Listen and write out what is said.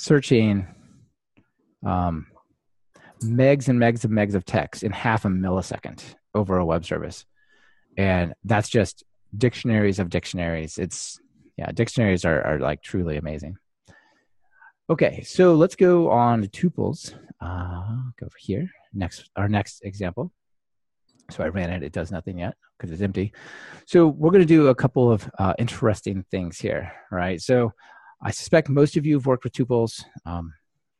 searching megs and megs of text in half a millisecond over a web service. And that's just dictionaries of dictionaries. Dictionaries are like truly amazing. Okay, so let's go on to tuples. Go over here. Our next example. So I ran it. It does nothing yet because it's empty. So we're going to do a couple of interesting things here, right? So I suspect most of you have worked with tuples.